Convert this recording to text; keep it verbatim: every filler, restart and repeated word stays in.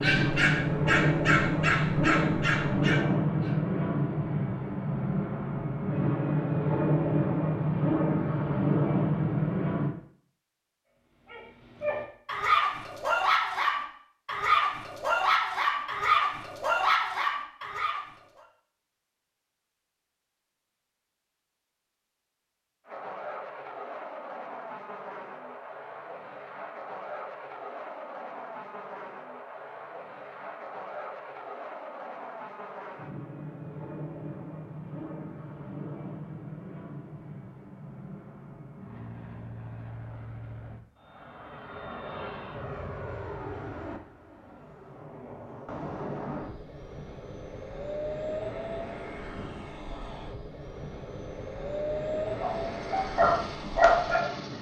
(no speech)